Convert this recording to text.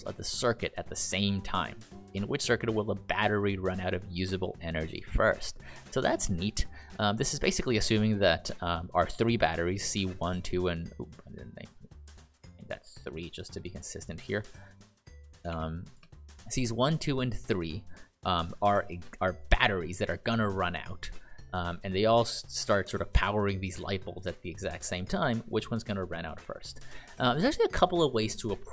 of the circuit at the same time. In which circuit will the battery run out of usable energy first? So that's neat. This is basically assuming that our 3 batteries, C1, 2, and I think that's 3 just to be consistent here. Cs 1, 2, and 3 are batteries that are gonna run out. And they all start sort of powering these light bulbs at the exact same time. Which one's going to run out first? There's actually a couple of ways to approach